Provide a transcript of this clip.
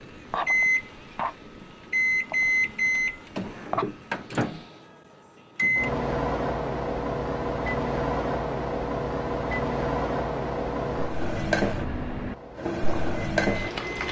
(no speech)